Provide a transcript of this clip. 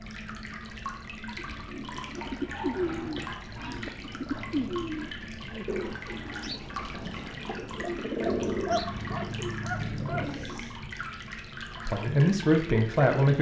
And this roof being flat will make